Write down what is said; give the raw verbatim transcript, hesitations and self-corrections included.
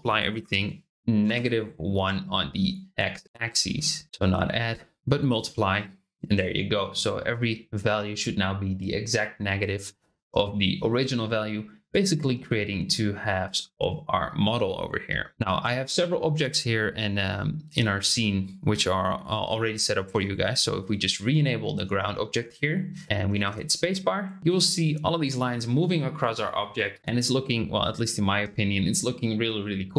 multiply everything negative one on the x-axis. So not add, but multiply. And there you go. So every value should now be the exact negative of the original value, basically creating two halves of our model over here. Now I have several objects here and um, in our scene, which are already set up for you guys. So if we just re-enable the ground object here and we now hit spacebar, you will see all of these lines moving across our object. And it's looking, well, at least in my opinion, it's looking really, really cool.